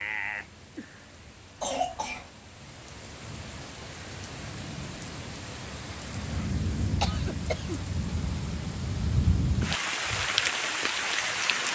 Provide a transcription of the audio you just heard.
(no speech)